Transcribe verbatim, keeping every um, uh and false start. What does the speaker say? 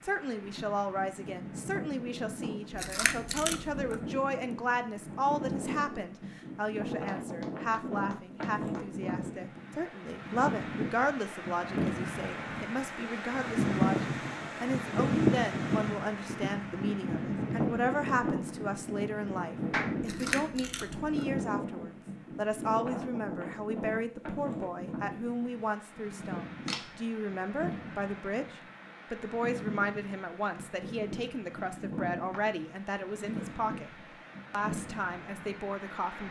Certainly we shall all rise again. Certainly we shall see each other, and shall tell each other with joy and gladness all that has happened. Alyosha answered, half laughing, half enthusiastic. Certainly. Love it, regardless of logic, as you say. It must be regardless of logic. And it's only then one will understand the meaning of it. And whatever happens to us later in life, if we don't meet for twenty years afterwards, let us always remember how we buried the poor boy at whom we once threw stones. Do you remember? By the bridge? But the boys reminded him at once that he had taken the crust of bread already and that it was in his pocket. Last time, as they bore the coffin